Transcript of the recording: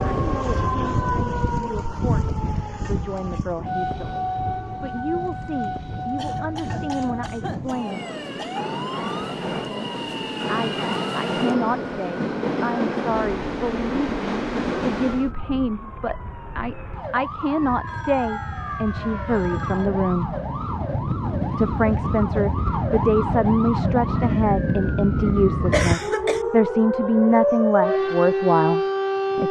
Rejoined the girl hastily. But you will see. You will understand when I explain. I cannot stay. I'm sorry. Believe me, to give you pain, but I cannot stay. And she hurried from the room. To Frank Spencer, the day suddenly stretched ahead in empty uselessness. There seemed to be nothing left worthwhile.